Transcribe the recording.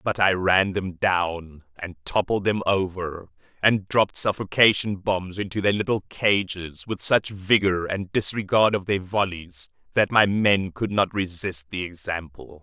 but I ran them down and toppled them over and dropped suffocation bombs into their little cages with such vigor and disregard of their volleys that my men could not resist the example.